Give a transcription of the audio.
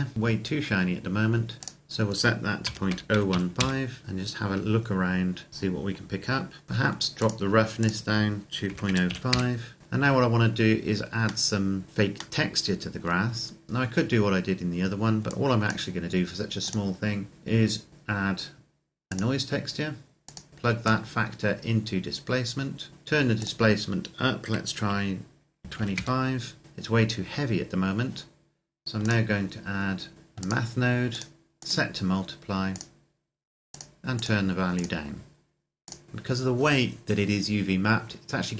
way too shiny at the moment. So we'll set that to 0.015 and just have a look around, see what we can pick up. Perhaps drop the roughness down to 0.05. And now what I want to do is add some fake texture to the grass. Now I could do what I did in the other one, but all I'm actually going to do for such a small thing is add a noise texture, plug that factor into displacement, turn the displacement up, let's try 25. It's way too heavy at the moment. So I'm now going to add a math node, set to multiply, and turn the value down. Because of the way that it is UV mapped, it's actually